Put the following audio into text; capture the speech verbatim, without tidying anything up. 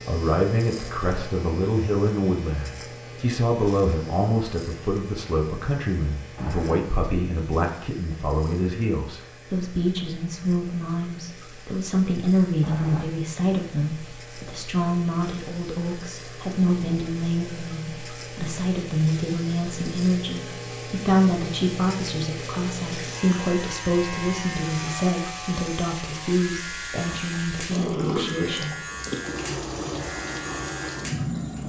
Arriving at the crest of a little hill in the woodland, he saw below him, almost at the foot of the slope, a countryman with a white puppy and a black kitten following at his heels. Those beaches and smooth limes, there was something enervating in the very sight of them, but the strong knotted old oaks had no bending lane for him. The sight of them with their romancing energy, he found that the chief officers of the Cossacks seemed quite disposed to listen to what he said and to adopt his views, bantering and treating negotiation.